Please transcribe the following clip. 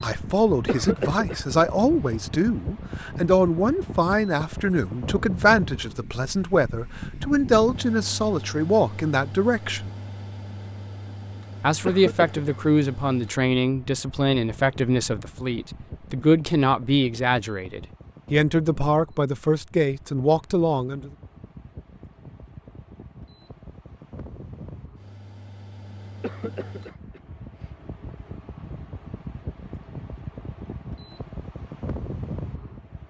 I followed his advice, as I always do, and on one fine afternoon took advantage of the pleasant weather to indulge in a solitary walk in that direction. As for the effect of the cruise upon the training, discipline, and effectiveness of the fleet, the good cannot be exaggerated. He entered the park by the first gate and walked along under the...